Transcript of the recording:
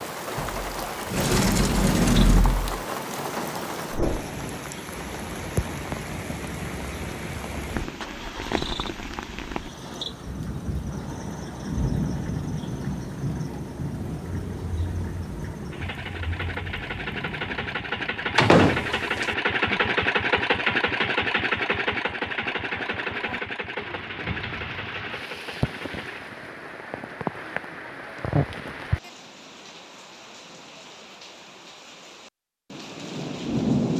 (no speech)